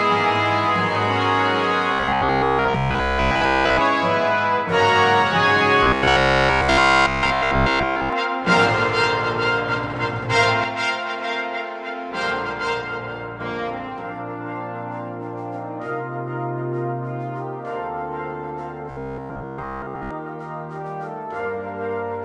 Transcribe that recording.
(no speech)